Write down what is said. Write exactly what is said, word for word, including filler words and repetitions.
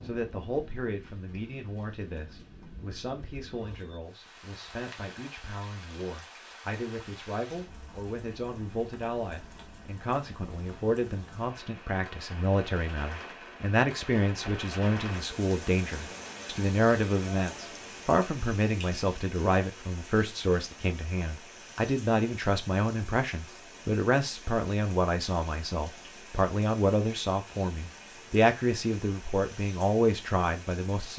so that the whole period from the Median War to this, with some peaceful intervals, was spent by each power in war, either with its rival or with its own revolted ally, and consequently afforded them constant practice in military matters, and that experience which is learnt in the school of danger, to the narrative of events. Far from permitting myself to derive it from the first source that came to hand, I did not even trust my own impressions, but it rests partly on what I saw myself, partly on what others saw for me, the accuracy of the report being always tried by the most